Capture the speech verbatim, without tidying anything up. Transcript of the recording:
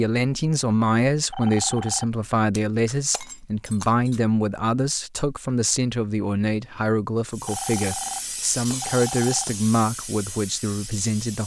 Atlanteans or Mayas, when they sought to simplify their letters and combine them with others, took from the center of the ornate hieroglyphical figure some characteristic mark with which they represented the